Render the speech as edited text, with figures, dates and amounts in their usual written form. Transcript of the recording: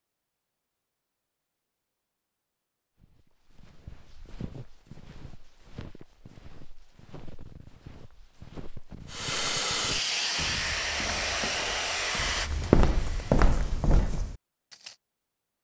(no speech)